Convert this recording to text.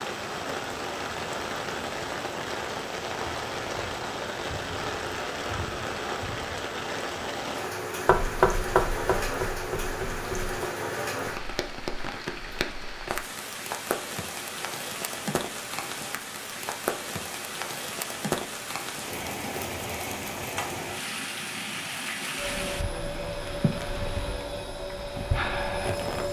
(no speech)